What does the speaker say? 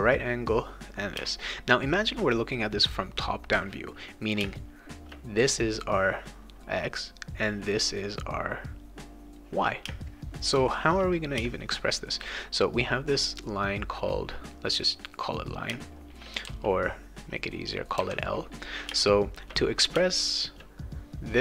right angle and this. Now imagine we're looking at this from top-down view, meaning this is our x and this is our y. So how are we going to even express this? So we have this line called, let's just call it line, or make it easier, call it L. So to express